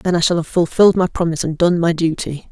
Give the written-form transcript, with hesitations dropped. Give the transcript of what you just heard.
then I shall have fulfilled my promise and done my duty.